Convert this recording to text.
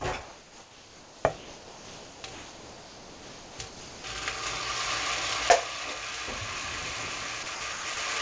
(no speech)